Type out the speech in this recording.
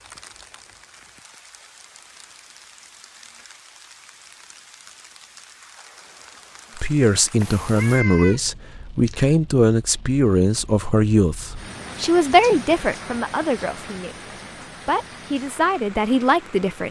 Peers into her memories, we came to an experience of her youth. She was very different from the other girls he knew, but he decided that he liked the difference.